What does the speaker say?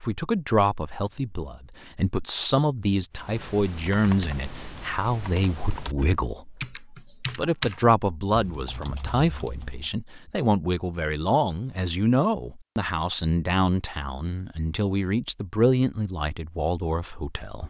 If we took a drop of healthy blood and put some of these typhoid germs in it, how they would wiggle. But if the drop of blood was from a typhoid patient, they won't wiggle very long, as you know. The house in downtown until we reach the brilliantly lighted Waldorf Hotel.